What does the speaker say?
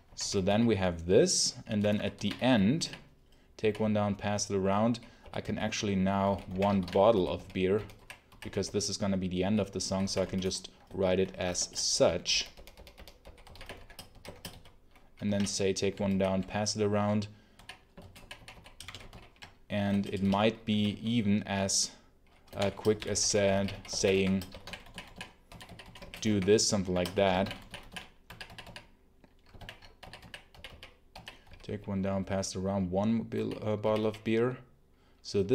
So then we have this, and then at the end, take one down, pass it around. I can actually now one bottle of beer, because this is going to be the end of the song, so I can just write it as such. And then say take one down, pass it around. And it might be even as quick as saying do this, something like that. Take one down, pass it around, one bottle of beer. So this